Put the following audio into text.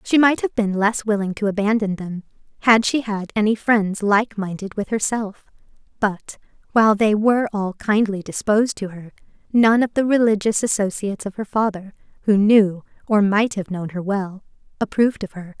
She might have been less willing to abandon them had she had any friends like-minded with herself. But, while they were all kindly disposed to her, none of the religious associates of her father, who knew, or might have known her well, approved of her.